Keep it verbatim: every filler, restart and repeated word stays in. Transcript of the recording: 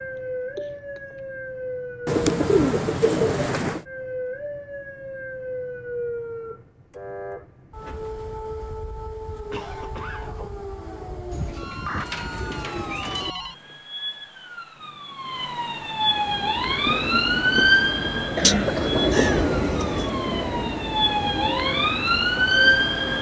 (no speech)